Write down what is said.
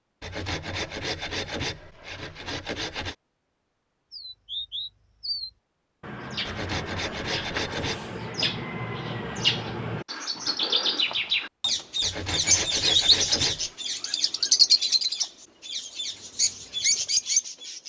(no speech)